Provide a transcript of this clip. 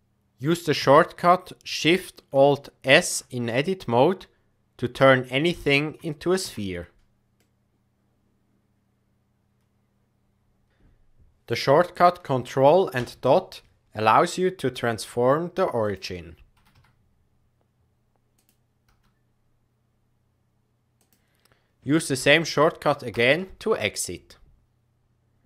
Use the shortcut Shift-Alt-S in edit mode to turn anything into a sphere. The shortcut Ctrl and Dot allows you to transform the origin. Use the same shortcut again to exit.